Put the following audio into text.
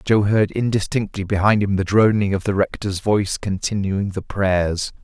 Joe heard indistinctly behind him the droning of the rector's voice continuing the prayers.